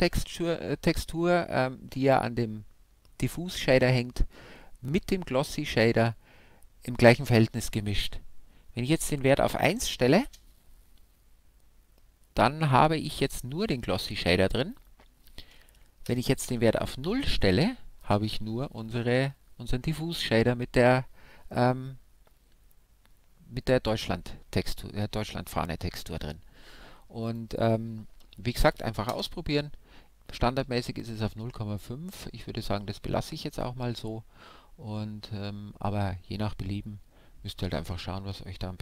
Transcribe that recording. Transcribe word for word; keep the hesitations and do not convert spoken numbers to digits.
Farbtextur, äh, Textur, ähm, die ja an dem Diffuse Shader hängt, mit dem Glossy Shader im gleichen Verhältnis gemischt. Wenn ich jetzt den Wert auf eins stelle, dann habe ich jetzt nur den Glossy Shader drin. Wenn ich jetzt den Wert auf null stelle, habe ich nur unsere, unseren Diffuse Shader mit der, ähm, mit der Deutschland-Textur, der Deutschland-Fahne-Textur drin. Und ähm, wie gesagt, einfach ausprobieren. Standardmäßig ist es auf null Komma fünf. Ich würde sagen, das belasse ich jetzt auch mal so. Und, ähm, aber je nach Belieben müsst ihr halt einfach schauen, was euch da am